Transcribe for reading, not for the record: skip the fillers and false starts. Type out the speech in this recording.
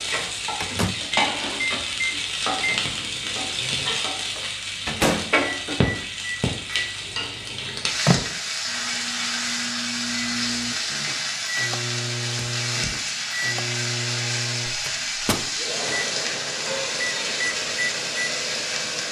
(no speech)